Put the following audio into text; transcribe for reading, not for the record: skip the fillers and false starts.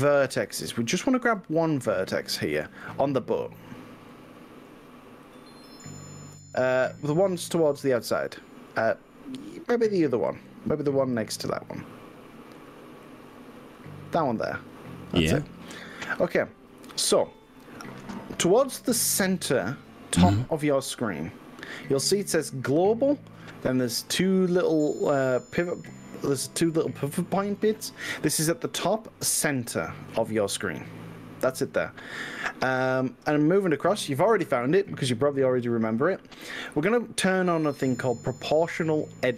vertexes. We just want to grab one vertex here on the boat. The ones towards the outside. Maybe the other one. Maybe the one next to that one. That one there. That's it. Okay. So, towards the center top of your screen, you'll see it says global. Then there's two little pivot point bits. This is at the top center of your screen. That's it there. And moving across, you've already found it because you probably already remember it. We're going to turn on a thing called proportional edit.